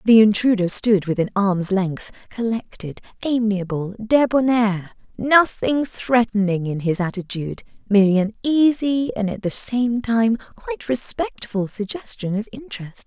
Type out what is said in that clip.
The intruder stood within arm's length, collected, amiable, debonair, nothing threatening in his attitude, merely an easy and at the same time quite respectful suggestion of interest.